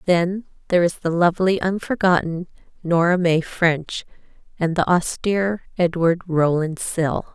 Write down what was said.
Then there is the lovely, unforgotten Nora May French and the austere Edward Rowland Sill.